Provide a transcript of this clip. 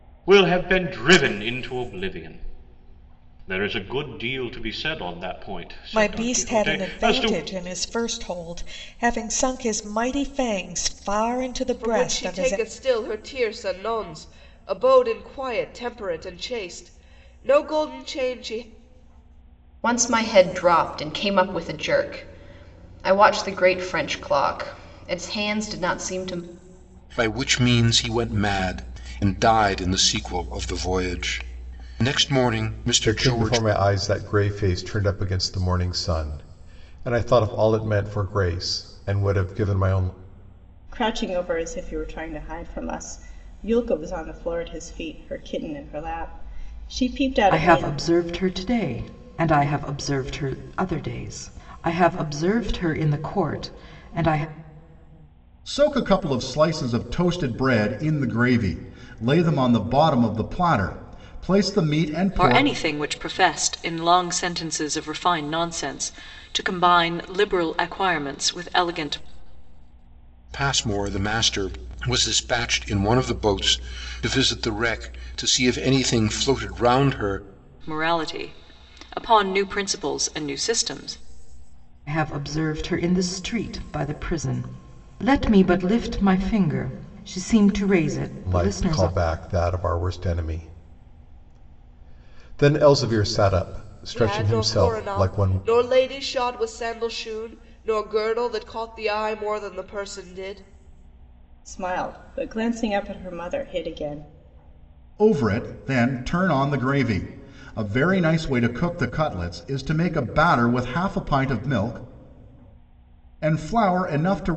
will have been driven into oblivion. There is a good deal to be said on that point. My beast had an advantage in his first hold, having sunk his mighty fangs far into the breast of his... But would she taketh still her tierce and nuns, abode in quiet, temperate, and chaste. No golden chain she... Once my head dropped and came up with a jerk. I watched the great French clock. Its hands did not seem to... By which means he went mad and died in the sequel of the voyage. Next morning, Mr. George... Before my eyes that grey face turned up against the morning sun, and I thought of all it meant for Grace, and would have given my own... Crouching over as if he were trying to hide from us, Yulka was on the floor at his feet, her kitten in her lap. She peeped out. I have observed her today, and I have observed her other days. I have observed her in the court, and I have... Soak a couple of slices of toasted bread in the gravy. Lay them on the bottom of the platter. Place the meat and pork... Or anything which professed, in long sentences of refined nonsense, to combine liberal acquirements with elegant... Passmore, the master, was dispatched in one of the boats to visit the wreck to see if anything floated round her... Morality, upon new principles and new systems. I have observed her in the street by the prison. Let me but lift my finger. She seemed to raise it. Might call back that of our worst enemy. Then Elzevir sat up, stretching himself like one... Nor lady shod with sandal shoon, nor girdle that caught the eye more than the person did. Smiled, but glancing up at her mother, hid again. Over it, then, turn on the gravy. A very nice way to cook the cutlets is to make a batter with half a pint of milk and flour enough to